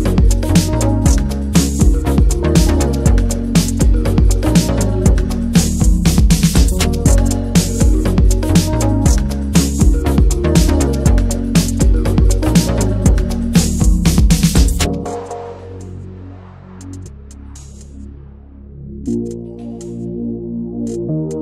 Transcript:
(no speech)